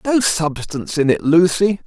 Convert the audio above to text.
No substance in it, Lucy.